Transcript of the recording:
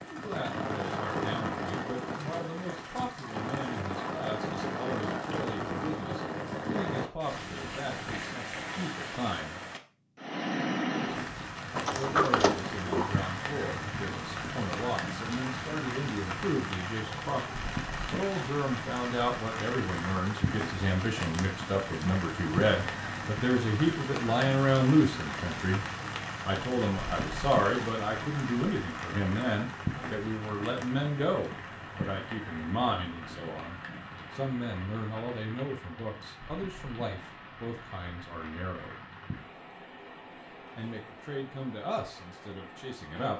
Found out what everyone learns who gets his ambition mixed up with number 2 red, but there's a heap of it lying around loose in the country. I told him I was sorry, but I couldn't do anything for him then, that we were letting men go, but I keep him in mind and so on. Some men learn all they know from books, others from life. Both kinds are narrow. And make the trade come to us instead of chasing it up.